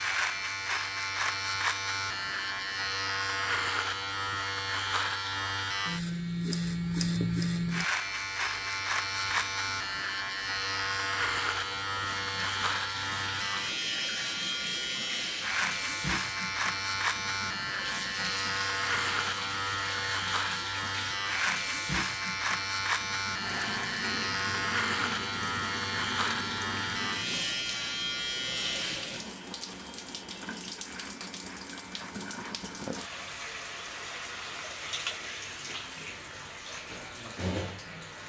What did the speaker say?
(no speech)